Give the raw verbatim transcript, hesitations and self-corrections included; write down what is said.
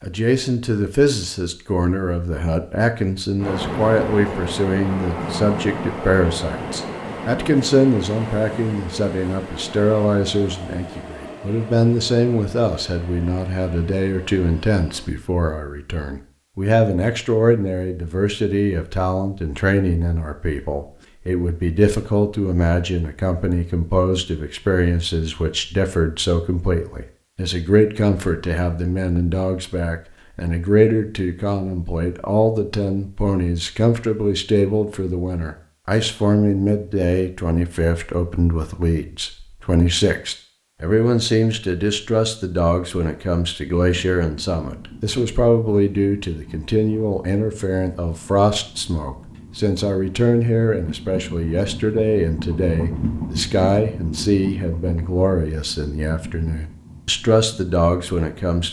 Adjacent to the physicist corner of the hut, Atkinson is quietly pursuing the subject of parasites. Atkinson is unpacking and setting up his sterilizers and incubate. Would have been the same with us had we not had a day or two in tents before our return. We have an extraordinary diversity of talent and training in our people. It would be difficult to imagine a company composed of experiences which differed so completely. It is a great comfort to have the men and dogs back, and a greater to contemplate all the ten ponies comfortably stabled for the winter. Ice forming midday, twenty-fifth, opened with leads. twenty-sixth. Everyone seems to distrust the dogs when it comes to Glacier and Summit. This was probably due to the continual interference of frost smoke. Since our return here, and especially yesterday and today, the sky and sea have been glorious in the afternoon. Distrust the dogs when it comes